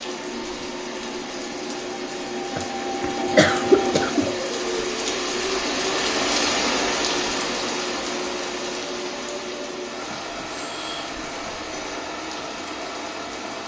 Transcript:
(no speech)